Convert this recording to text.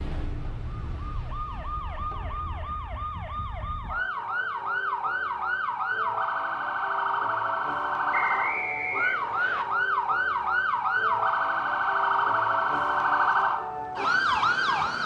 (no speech)